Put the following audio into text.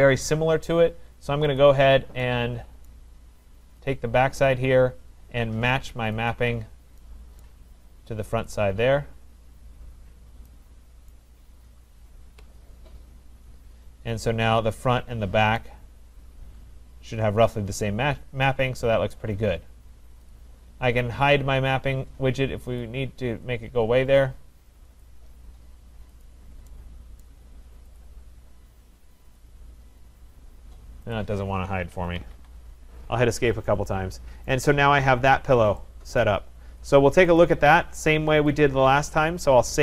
very similar to it. So I'm going to go ahead and take the back side here and match my mapping to the front side there. And so now the front and the back should have roughly the same mapping, so that looks pretty good. I can hide my mapping widget if we need to make it go away there. No, it doesn't want to hide for me. I'll hit escape a couple times. And so now I have that pillow set up. So we'll take a look at that same way we did the last time. So I'll save